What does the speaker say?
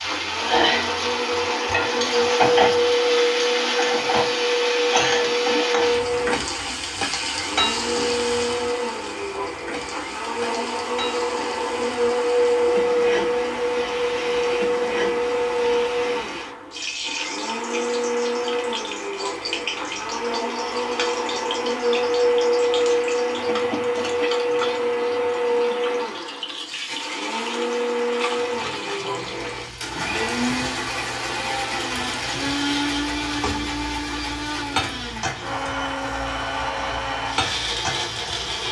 (no speech)